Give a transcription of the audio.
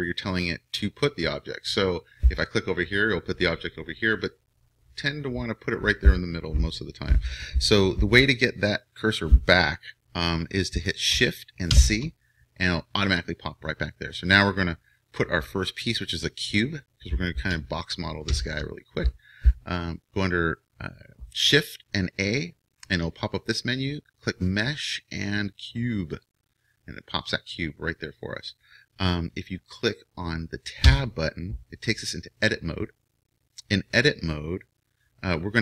you're telling it to put the object. So if I click over here, it'll put the object over here, but tend to want to put it right there in the middle most of the time. So the way to get that cursor back is to hit Shift and C, and it'll automatically pop right back there. So now we're going to put our first piece, which is a cube, because we're going to kind of box model this guy really quick. Go under Shift and A, and it'll pop up this menu. Click Mesh and Cube, and it pops that cube right there for us. If you click on the Tab button, it takes us into Edit mode. In Edit mode, we're going